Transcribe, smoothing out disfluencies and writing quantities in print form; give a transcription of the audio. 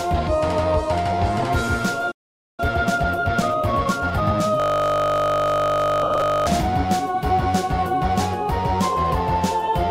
(no speech)